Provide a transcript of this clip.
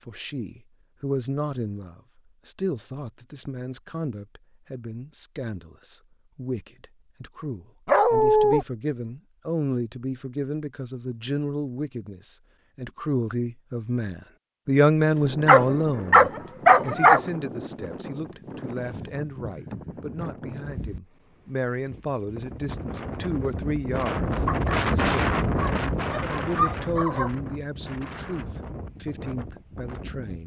for she, who was not in love, still thought that this man's conduct had been scandalous, wicked, and cruel, and if to be forgiven, only to be forgiven because of the general wickedness and cruelty of man. The young man was now alone. As he descended the steps, he looked to left and right, but not behind him. Marian followed at a distance of 2 or 3 yards, and would have told him the absolute truth, 15th by the train.